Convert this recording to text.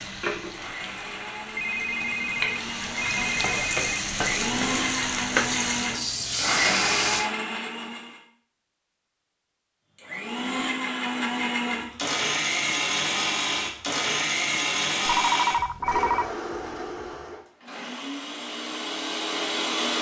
(no speech)